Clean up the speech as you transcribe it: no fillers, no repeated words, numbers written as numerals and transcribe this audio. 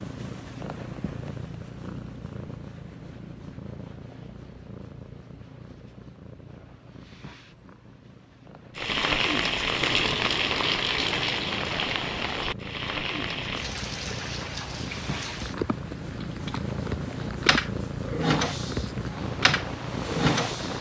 (no speech)